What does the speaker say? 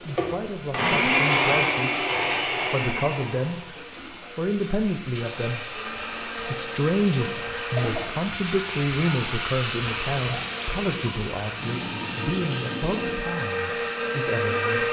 In spite of the hard-trained graduates, or because of them, or independently of them, the strangest and most contradictory rumors were current in the town, palatable oddly, being above par with everyone.